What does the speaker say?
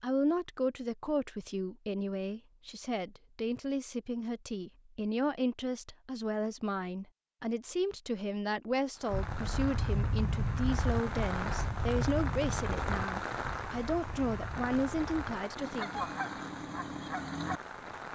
"I will not go to the court with you, anyway," she said, daintily sipping her tea, "in your interest as well as mine." And it seemed to him that Westall pursued him into these low dens. There is no grace in it now. I don't know that one isn't inclined to think